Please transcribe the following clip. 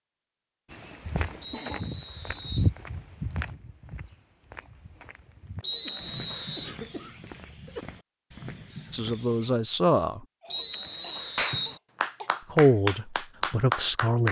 As I saw. Cold, but of scarlet